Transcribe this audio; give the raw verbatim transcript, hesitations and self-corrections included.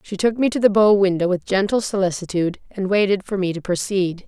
She took me to the bow window with gentle solicitude and waited for me to proceed.